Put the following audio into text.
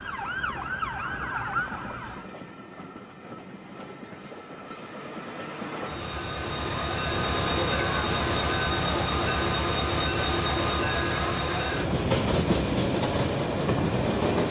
(no speech)